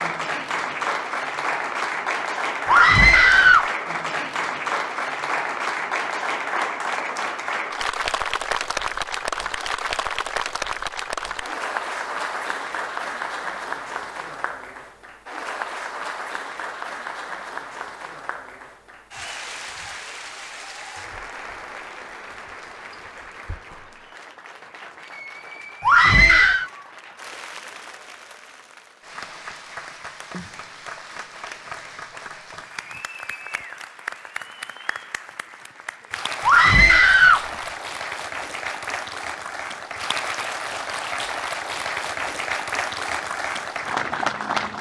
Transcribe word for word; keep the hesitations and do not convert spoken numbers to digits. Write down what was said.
(no speech)